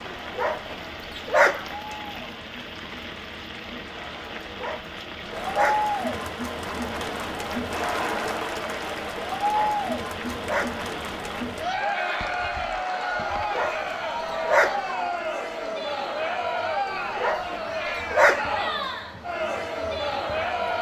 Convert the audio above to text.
(no speech)